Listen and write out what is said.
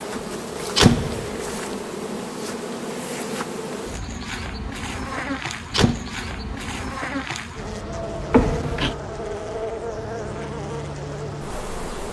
(no speech)